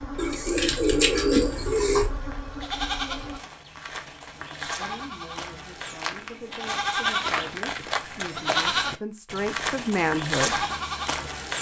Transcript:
Constraints of manhood.